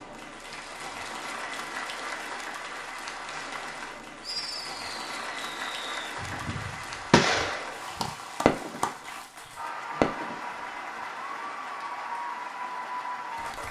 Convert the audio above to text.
(no speech)